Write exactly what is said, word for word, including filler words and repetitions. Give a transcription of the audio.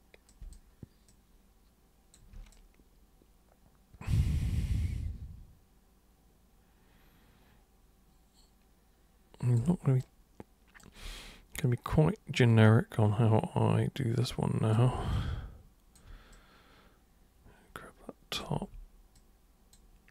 I'm not really going to be quite generic on how I do this one now. Grab that top.